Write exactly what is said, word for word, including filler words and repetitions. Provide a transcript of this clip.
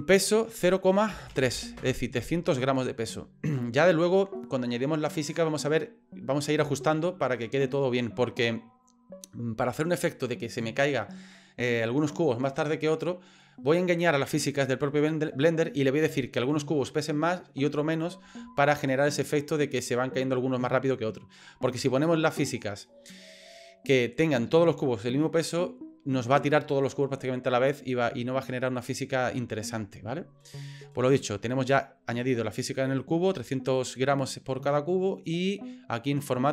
Peso cero coma tres, es decir, trescientos gramos de peso. Ya de luego, cuando añadimos la física, vamos a ver, vamos a ir ajustando para que quede todo bien, porque para hacer un efecto de que se me caiga eh, algunos cubos más tarde que otro, voy a engañar a las físicas del propio Blender y le voy a decir que algunos cubos pesen más y otros menos para generar ese efecto de que se van cayendo algunos más rápido que otros. Porque si ponemos las físicas que tengan todos los cubos el mismo peso, nos va a tirar todos los cubos prácticamente a la vez y, va, y no va a generar una física interesante, ¿vale? Por lo dicho, tenemos ya añadido la física en el cubo, trescientos gramos por cada cubo, y aquí en formato